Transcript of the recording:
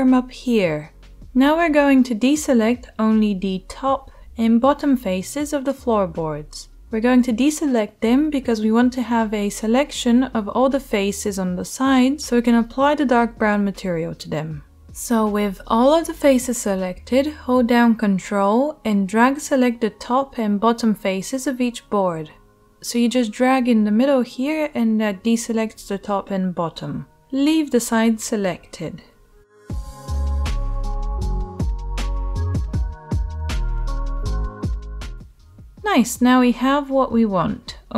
up here. Now we're going to deselect only the top and bottom faces of the floorboards. We're going to deselect them because we want to have a selection of all the faces on the sides so we can apply the dark brown material to them. So with all of the faces selected, hold down Ctrl and drag select the top and bottom faces of each board. So you just drag in the middle here and that deselects the top and bottom. Leave the sides selected. Nice, now we have what we want.